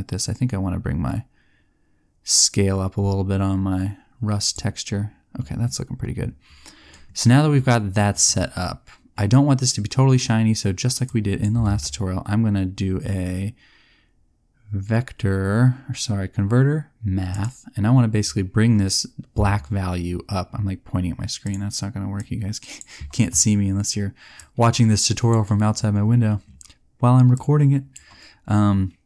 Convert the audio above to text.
this. I think I want to bring my scale up a little bit on my rust texture. Okay, that's looking pretty good. So now that we've got that set up, I don't want this to be totally shiny, so just like we did in the last tutorial, I'm going to do a converter math, and I want to basically bring this black value up. I'm like pointing at my screen. That's not going to work. You guys can't see me unless you're watching this tutorial from outside my window while I'm recording it.